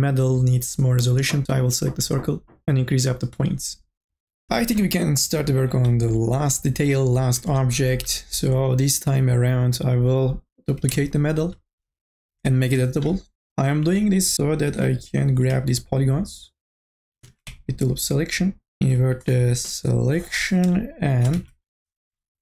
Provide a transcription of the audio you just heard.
Medal needs more resolution, so I will select the circle and increase up the points. I think we can start to work on the last detail, last object. So this time around I will duplicate the medal and make it editable. I am doing this so that I can grab these polygons with the loop selection, invert the selection and